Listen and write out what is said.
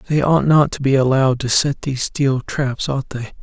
They ought not to be allowed to set these steel traps, ought they?